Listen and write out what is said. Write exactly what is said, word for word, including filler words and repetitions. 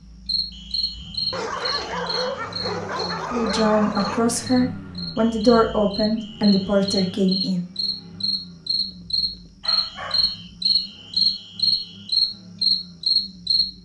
Drawing across her when the door opened and the porter came in.